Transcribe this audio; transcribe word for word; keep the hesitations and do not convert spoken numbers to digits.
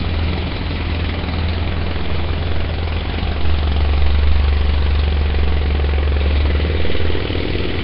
(no speech)